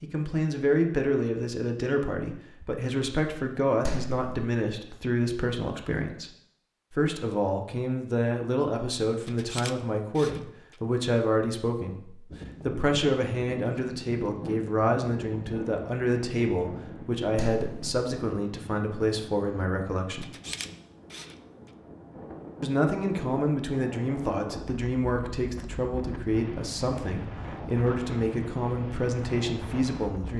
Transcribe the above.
He complains very bitterly of this at a dinner party, but his respect for Goethe is not diminished through this personal experience. First of all came the little episode from the time of my courting, of which I have already spoken. The pressure of a hand under the table gave rise in the dream to the under the table, which I had subsequently to find a place for in my recollection. There is nothing in common between the dream thoughts. The dream work takes the trouble to create a something in order to make a common presentation feasible in the dream.